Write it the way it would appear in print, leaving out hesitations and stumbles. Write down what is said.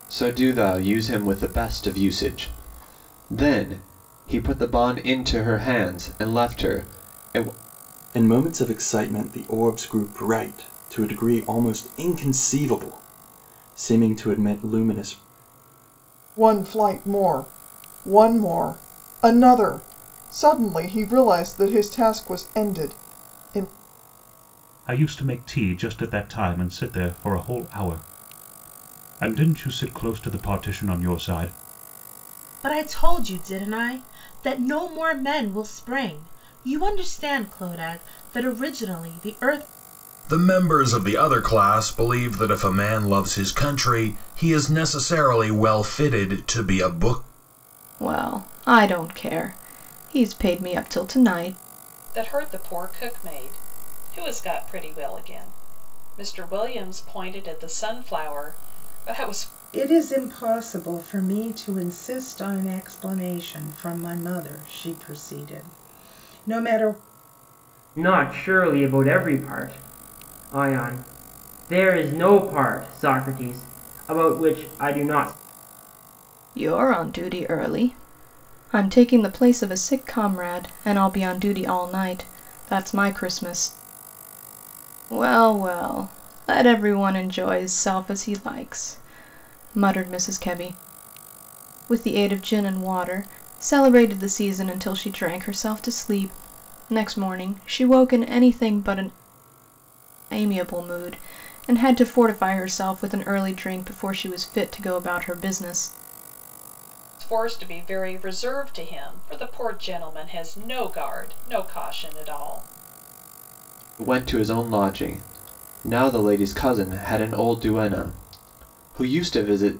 so do thou use him with the best of usage." Then he put the bond into her hands and left her. In moments of excitement the orbs grew bright to a degree almost inconceivable, seeming to emit luminous. "One flight more. One more. Another." Suddenly he realized that his task was ended. "I used to make tea just at that time and sit there for a whole hour. And didn't you sit close to the partition on your side?" "But I told you, didn't I, that no more men will spring? You understand, Clodagh, that originally the earth—" The members of the other class believe that if a man loves his country, he is necessarily well fitted to be a book. "Well, I don't care. He's paid me up till tonight." That heard the poor cook-maid, who has got pretty well again. Mr. Williams pointed at the sunflower, but that was... "It is impossible for me to insist on an explanation from my mother," she proceeded. "No matter..." "Not surely about every part, Ion. There is no part, Socrates, about which I do not..." "You're on duty early." "I'm taking the place of a sick comrade, and I'll be on duty all night. That's my Christmas." "Well, well, let everyone enjoy himself as he likes," muttered Mrs. Kebby. With the aid of gin and water, celebrated the season until she drank herself to sleep. Next morning she woke in anything but an amiable mood, and had to fortify herself with an early drink before she was fit to go about her business. Forced to be very reserved to him, for the poor gentleman has no guard, no caution at all. He went to his own lodging. Now the lady's cousin had an old duenna, who used to visit